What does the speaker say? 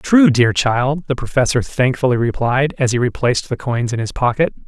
"True, dear child," the professor thankfully replied as he replaced the coins in his pocket.